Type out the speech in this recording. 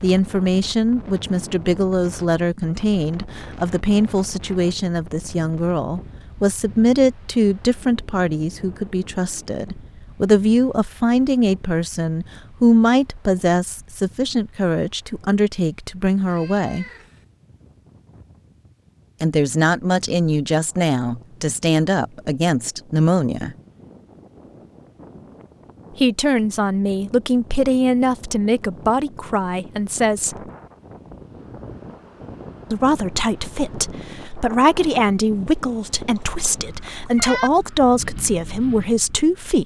The information which Mr. Bigelow's letter contained of the painful situation of this young girl was submitted to different parties who could be trusted, with a view of finding a person who might possess sufficient courage to undertake to bring her away. And there's not much in you just now to stand up against pneumonia. He turns on me, looking pity enough to make a body cry, and says, "A rather tight fit, but Raggedy Andy wiggled and twisted until all the dolls could see of him were his 2 feet.